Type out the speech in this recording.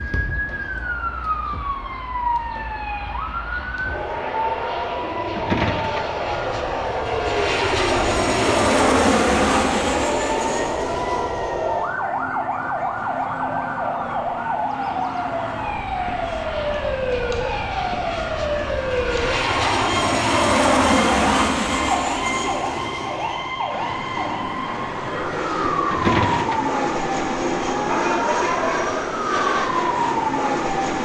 (no speech)